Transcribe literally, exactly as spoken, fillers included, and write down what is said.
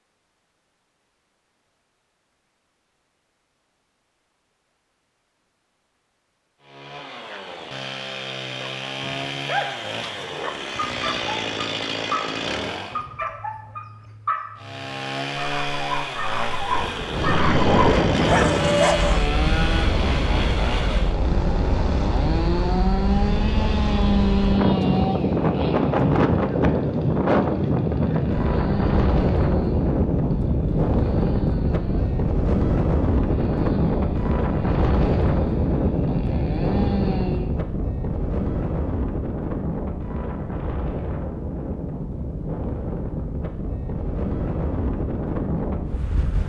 (no speech)